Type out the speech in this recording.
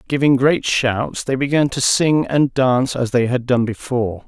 Giving great shouts, they began to sing and dance as they had done before.